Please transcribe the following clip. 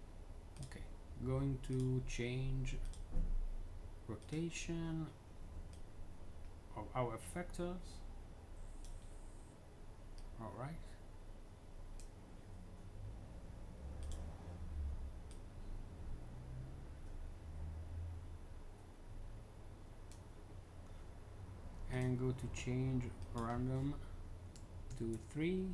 Okay, going to change rotation of our effectors. All right. And go to change random to 3.